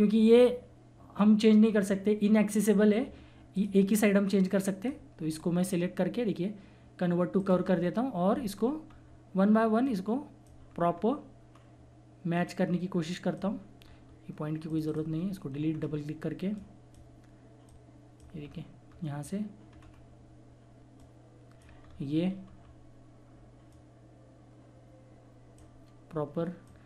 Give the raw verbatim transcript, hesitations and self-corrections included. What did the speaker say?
क्योंकि ये हम चेंज नहीं कर सकते, इनएक्सेसिबल है, एक ही साइड हम चेंज कर सकते हैं। तो इसको मैं सिलेक्ट करके देखिए कन्वर्ट टू कर्व कर देता हूँ और इसको वन बाय वन इसको प्रॉपर मैच करने की कोशिश करता हूँ। ये पॉइंट की कोई ज़रूरत नहीं है, इसको डिलीट डबल क्लिक करके ये देखिए यहाँ से ये प्रॉपर